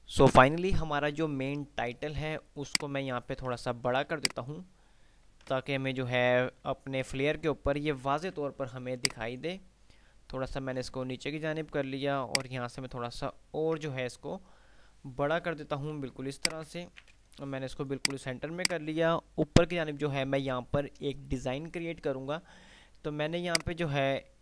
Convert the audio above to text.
So finally हमारा जो main title है उसको मैं यहाँ पे थोड़ा सा बड़ा कर देता हूँ ताकि हमें जो है अपने फ्लेयर के ऊपर ये वाज़े तौर पर हमें दिखाई दे। थोड़ा सा मैंने इसको नीचे की जानिब कर लिया और यहाँ से मैं थोड़ा सा और जो है इसको बड़ा कर देता हूँ बिल्कुल इस तरह से। और मैंने इसको बिल्कुल सेंटर में कर लिया। ऊपर की जानिब जो है मैं यहाँ पर एक डिज़ाइन क्रिएट करूँगा, तो मैंने यहाँ पे जो है